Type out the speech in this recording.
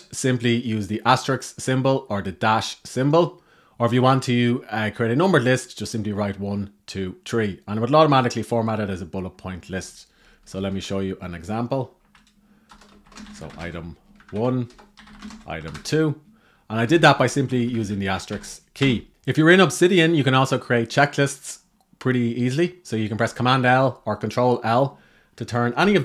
simply use the asterisk symbol or the dash symbol. Or if you want to create a numbered list, just simply write 1, 2, 3. And it will automatically format it as a bullet point list. So let me show you an example. So item 1, item 2. And I did that by simply using the asterisk key. If you're in Obsidian, you can also create checklists pretty easily. So you can press Command L or Control L to turn any of